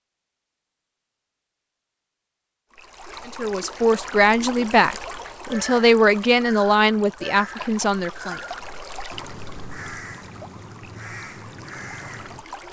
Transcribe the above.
The hunter was forced gradually back, until they were again in a line with the Africans on their flank.